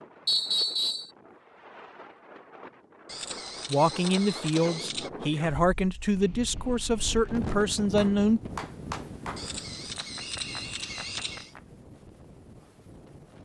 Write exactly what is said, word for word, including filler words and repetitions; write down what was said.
Walking in the fields, he had hearkened to the discourse of certain persons unknown.